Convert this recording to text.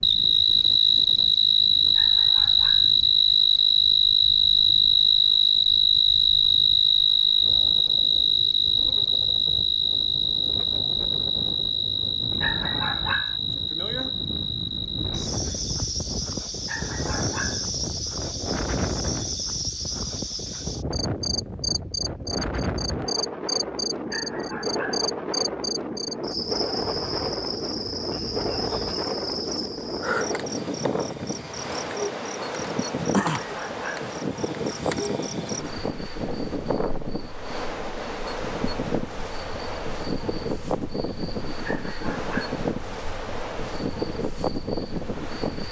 Familiar?